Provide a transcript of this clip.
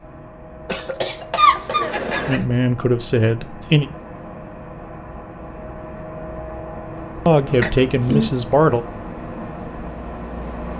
That man could have said any dog have taken Mrs. Bartle.